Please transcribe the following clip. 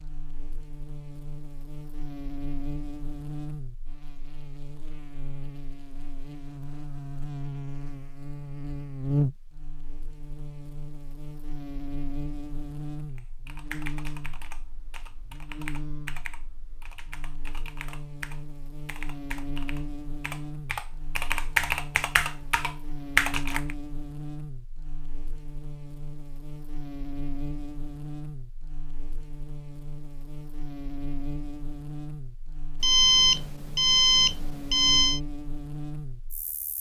(no speech)